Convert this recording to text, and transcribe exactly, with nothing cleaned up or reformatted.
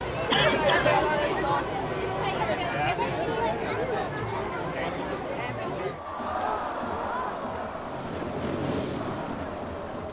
(no speech)